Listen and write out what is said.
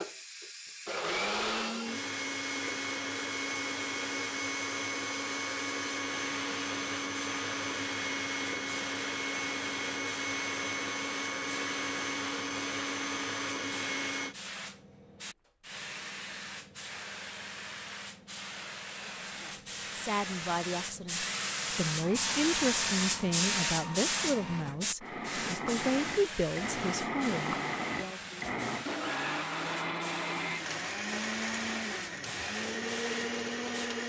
Saddened by the accident. The most interesting thing about this little mouse is the way he builds his home.